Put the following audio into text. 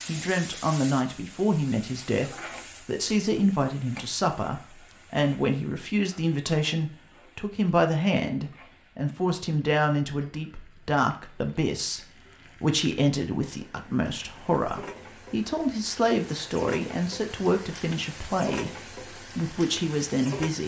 He dreamt on the night before he met his death that Caesar invited him to supper, and when he refused the invitation, took him by the hand and forced him down into a deep dark abyss, which he entered with the utmost horror. He told his slave the story, and set to work to finish a play with which he was then busy.